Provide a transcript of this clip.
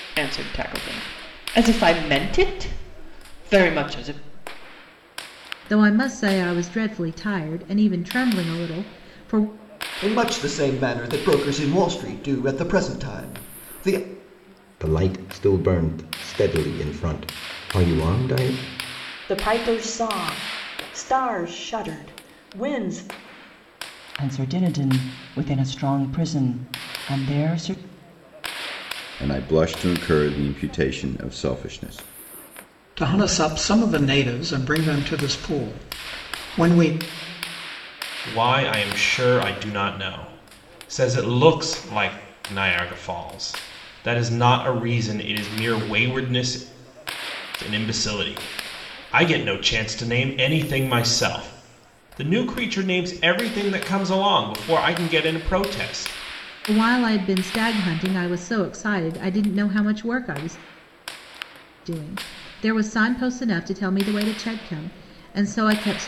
answered Tackleton. As if I meant it? Very much as if... Though I must say I was dreadfully tired, and even trembling a little, for... In much the same manner that brokers in Wall Street do at the present time. The light still burned steadily in front. Are you armed, Diane? The pipers song, stars shuddered, winds... And Sir Dinadan within a strong prison, and there Sir... And I blushed to incur the imputation of selfishness. To hunt us up some of the natives and bring them to this pool. When we... Why, I am sure I do not know. Says it looks like Niagara Falls. That is not a reason, it is mere waywardness and imbecility. I get no chance to name anything myself. The new creature names everything that comes along before I can get in a protest. While I had been stag hunting, I was so excited I didn't know how much work I was doing. There was signposts enough to tell me the way to Chedcombe, and so I kept